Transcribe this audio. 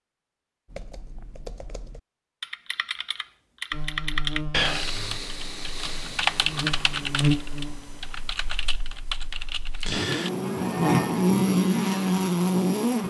(no speech)